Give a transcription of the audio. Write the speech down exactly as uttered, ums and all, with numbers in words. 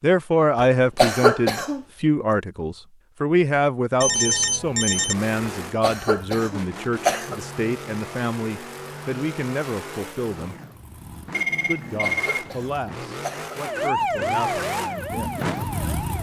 Therefore I have presented few articles. For we have without this so many commands of God to observe in the church, the state, and the family, that we can never fulfill them. Good God, alas, what first will happen?